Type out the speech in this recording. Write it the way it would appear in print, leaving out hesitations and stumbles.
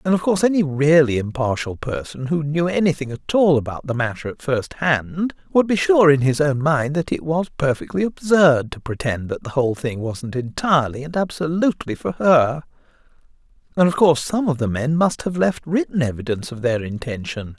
And of course any really impartial person who knew anything at all about the matter at first hand would be sure in his own mind that it was perfectly absurd to pretend that the whole thing wasn't entirely and absolutely for her. And of course some of the men must have left written evidence of their intention,